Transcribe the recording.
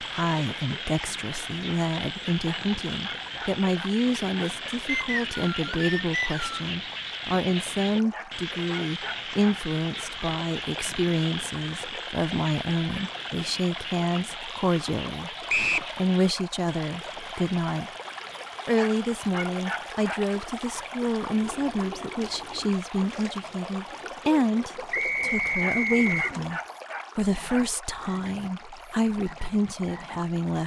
I am dexterously led into hinting that my views on this difficult and debatable question are in some degree influenced by experiences of my own. We shake hands cordially and wish each other good night. Early this morning, I drove to the school in the suburbs at which she is being educated and took her away with me. For the first time, I repented having left